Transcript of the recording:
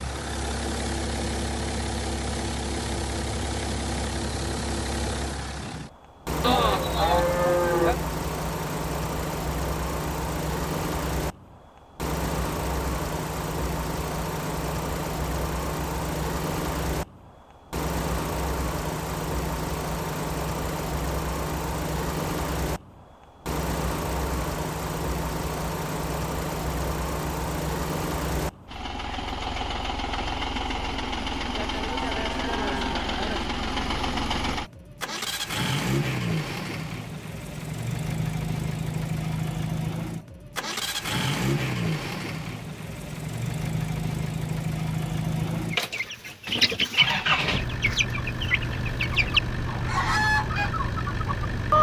(no speech)